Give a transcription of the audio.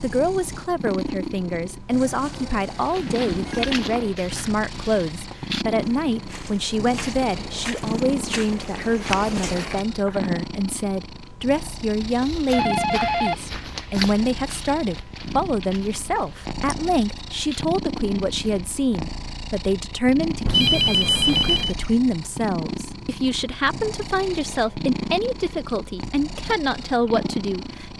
The girl was clever with her fingers and was occupied all day with getting ready their smart clothes. But at night, when she went to bed, she always dreamed that her godmother bent over her and said, "Dress your young ladies for the feast, and when they have started, follow them yourself." At length, she told the queen what she had seen, but they determined to keep it as a secret between themselves. "If you should happen to find yourself in any difficulty and cannot tell what to do,